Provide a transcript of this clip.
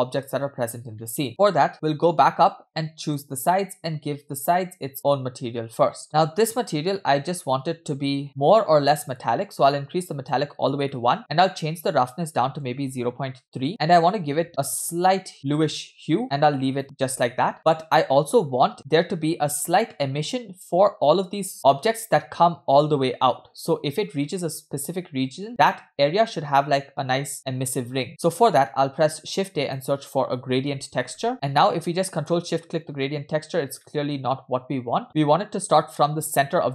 objects that are present in the scene. For that, we'll go back up and choose the sides and give the sides its own material first. Now this material, I just want it to be more or less metallic, so I'll increase the metallic all the way to 1 and I'll change the roughness down to maybe 0.3, and I want to give it a slight bluish hue and I'll leave it just like that. But I also want there to be a slight emission for all of these objects that come all the way out. So if it reaches a specific region, that area should have like a nice emissive ring. So for that, I'll press Shift A and search for a gradient texture. And now if we just Control Shift click the gradient texture, it's clearly not what we want. We want it to start from the center of